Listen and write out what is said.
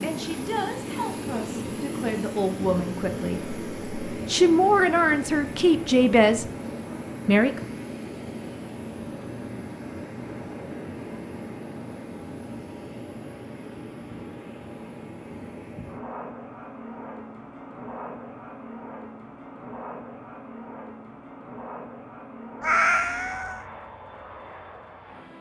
And she does help us, declared the old woman quickly. She more than earns her keep, Jabez. Mary?